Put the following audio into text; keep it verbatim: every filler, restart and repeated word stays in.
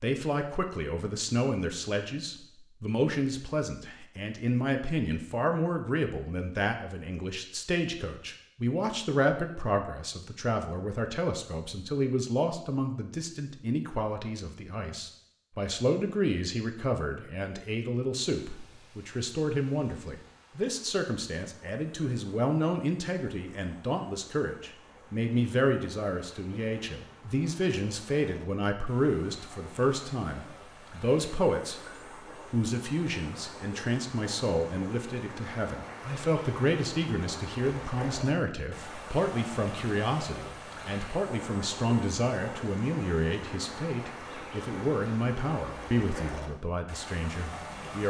They fly quickly over the snow in their sledges. The motion is pleasant, and in my opinion, far more agreeable than that of an English stagecoach. We watched the rapid progress of the traveler with our telescopes until he was lost among the distant inequalities of the ice. By slow degrees he recovered and ate a little soup, which restored him wonderfully. This circumstance, added to his well-known integrity and dauntless courage, made me very desirous to engage him. These visions faded when I perused, for the first time, those poets whose effusions entranced my soul and lifted it to heaven. I felt the greatest eagerness to hear the promised narrative, partly from curiosity, and partly from a strong desire to ameliorate his fate if it were in my power. "Be with you," replied the stranger. "We are